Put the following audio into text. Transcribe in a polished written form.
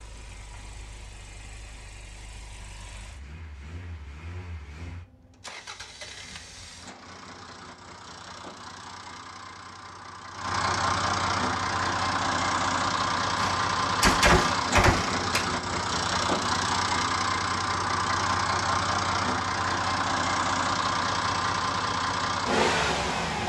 (no speech)